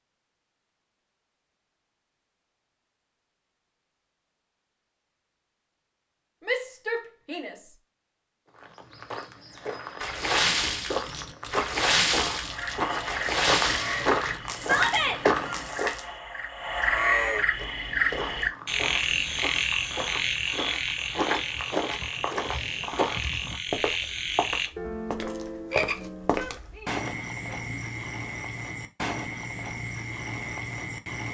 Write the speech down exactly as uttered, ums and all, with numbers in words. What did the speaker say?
Mister Penis! Stop it!